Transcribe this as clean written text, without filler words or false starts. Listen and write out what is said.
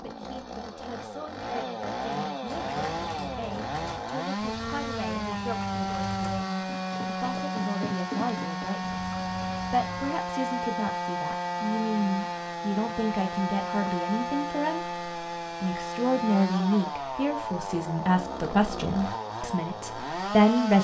but he put his head so inside that James told him to quiet away as he broke through the door to go in. The Fosset was already as lively as lightless. But perhaps Susan could not see that. You mean, you don't think I can get hardly anything for him? An extraordinarily meek, fearful Susan asked the question. 6 minutes. Then